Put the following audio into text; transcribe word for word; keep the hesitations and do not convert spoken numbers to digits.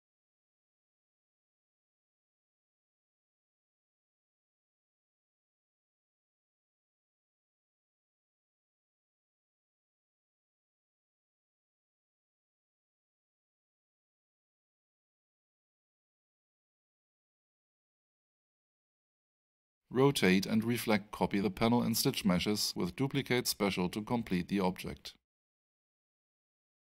Rotate and reflect copy the panel and stitch meshes with Duplicate Special to complete the object.